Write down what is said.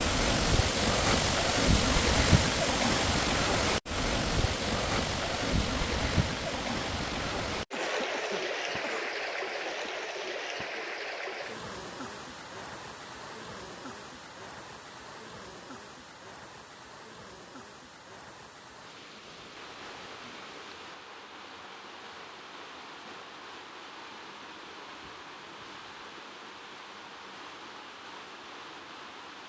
(no speech)